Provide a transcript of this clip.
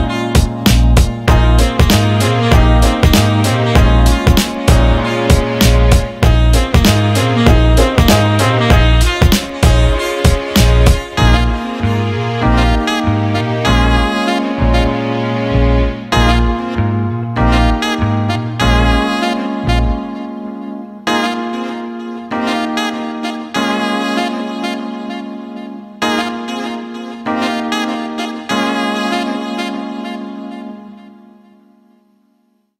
(no speech)